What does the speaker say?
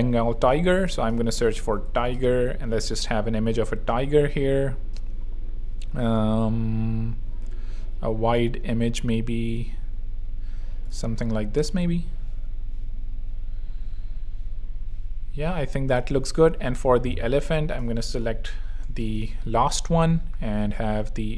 Bengal tiger. So I'm going to search for tiger, and let's just have an image of a tiger here. A wide image, maybe something like this, maybe. Yeah, I think that looks good. And for the elephant, I'm going to select the last one and have the